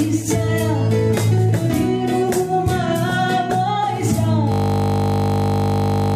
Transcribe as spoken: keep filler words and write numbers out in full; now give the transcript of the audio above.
(no speech)